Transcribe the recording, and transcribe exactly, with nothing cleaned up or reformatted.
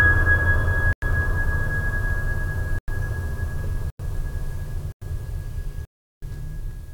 (no speech)